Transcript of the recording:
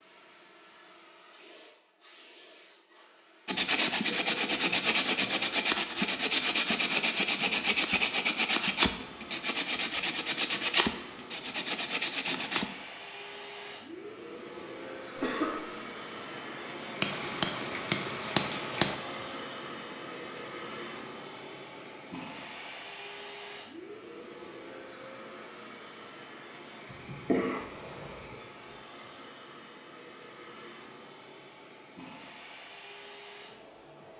(no speech)